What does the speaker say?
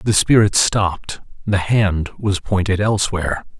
The spirit stopped. The hand was pointed elsewhere.